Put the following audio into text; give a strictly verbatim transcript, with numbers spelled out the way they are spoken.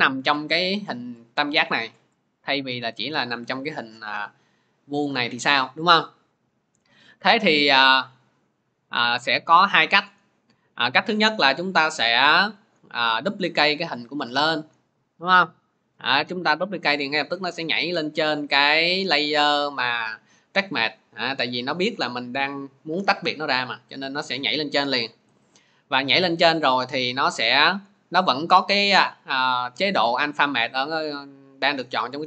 nằm trong cái hình tam giác này thay vì là chỉ là nằm trong cái hình à, vuông này thì sao, đúng không? Thế thì à, à, sẽ có hai cách. À, cách thứ nhất là chúng ta sẽ à, duplicate cái hình của mình lên, đúng không? À, chúng ta duplicate thì ngay lập tức nó sẽ nhảy lên trên cái layer mà TextMate, à, tại vì nó biết là mình đang muốn tách biệt nó ra mà, cho nên nó sẽ nhảy lên trên liền. Và nhảy lên trên rồi thì nó sẽ nó vẫn có cái à, chế độ alpha mate ở đang được chọn trong cái